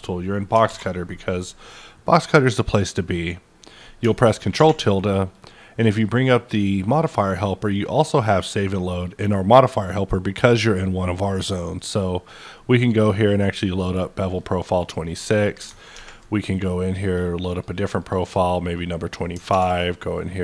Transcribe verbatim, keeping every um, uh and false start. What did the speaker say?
you're in box cutter because box cutter is the place to be. You'll press control tilde, and if you bring up the modifier helper, you also have save and load in our modifier helper because you're in one of our zones. So we can go here and actually load up bevel profile twenty-six. We can go in here, load up a different profile, maybe number twenty-five, go in here.